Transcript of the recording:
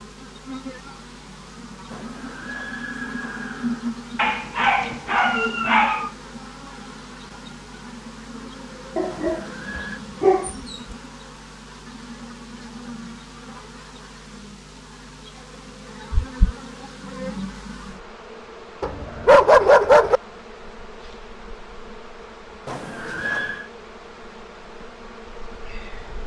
(no speech)